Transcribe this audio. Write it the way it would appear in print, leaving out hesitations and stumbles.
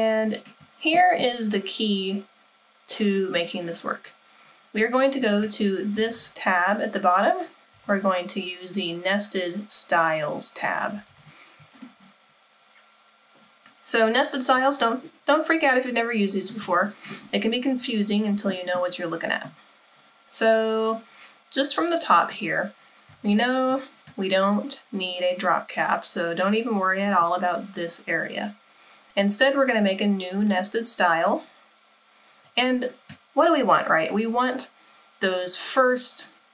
And here is the key to making this work. We are going to go to this tab at the bottom. We're going to use the Nested Styles tab. So nested styles, don't freak out if you've never used these before. It can be confusing until you know what you're looking at. So just from the top here, we know we don't need a drop cap, so don't even worry at all about this area. Instead, we're going to make a new nested style. And what do we want, right? We want those first